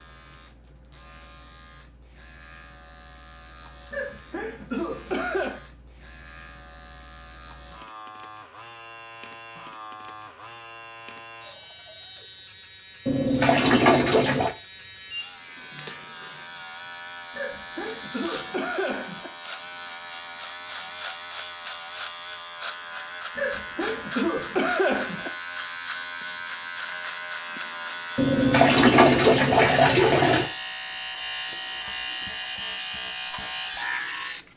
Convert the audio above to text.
(no speech)